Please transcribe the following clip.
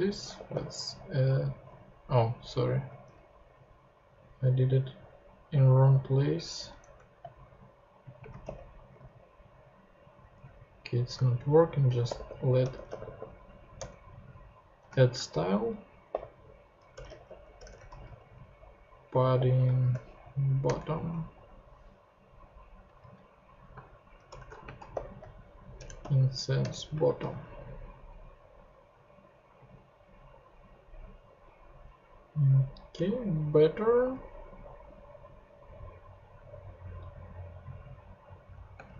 This was oh, sorry, I did it in wrong place. Okay, it's not working. Just let add style, padding bottom, incense bottom. Okay, better.